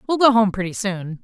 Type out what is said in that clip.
We'll go home pretty soon.